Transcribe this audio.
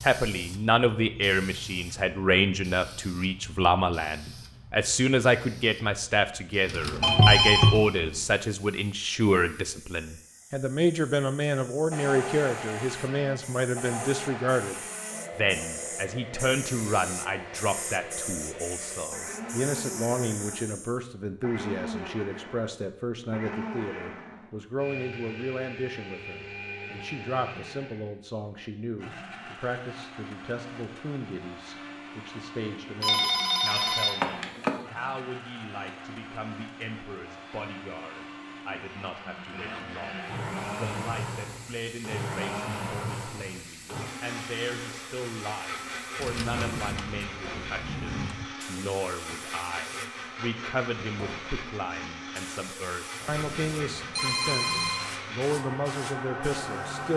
Happily, none of the air machines had range enough to reach Vlamaland. As soon as I could get my staff together, I gave orders such as would ensure discipline. Had the Major been a man of ordinary character, his commands might have been disregarded. Then, as he turned to run, I dropped that tool also. The innocent longing which in a burst of enthusiasm she had expressed that first night at the theater was growing into a real ambition with her, and she dropped the simple old song she knew to practice the detestable tune ditties which the stage demanded. Now tell me, how would ye like to become the Emperor's bodyguard? I did not have to wait long. The light that flared in their faces told me plainly, and there he still lies, for none of my men would touch him, nor would I. We covered him with quicklime and some earth. Simultaneous consent lowered the muzzles of their pistols.